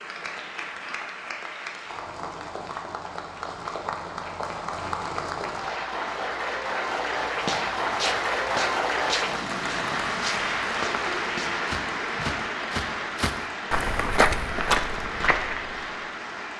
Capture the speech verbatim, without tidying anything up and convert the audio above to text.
(no speech)